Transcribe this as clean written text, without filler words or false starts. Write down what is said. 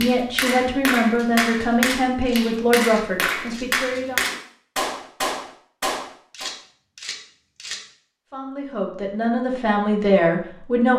Yet she had to remember that her coming campaign with Lord Rufford must be carried on. Fondly hoped that none of the family there would know